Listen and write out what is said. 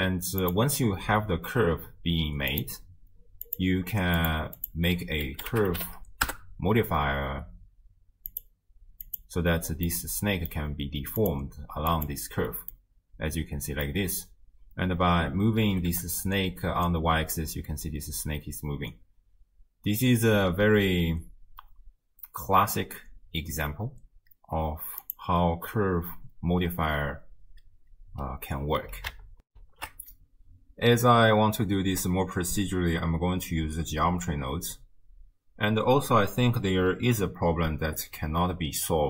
And once you have the curve being made, you can make a curve modifier so that this snake can be deformed along this curve, as you can see like this. And by moving this snake on the y-axis, you can see this snake is moving. This is a very classic example of how curve modifier can work. As I want to do this more procedurally, I'm going to use the geometry nodes. And also I think there is a problem that cannot be solved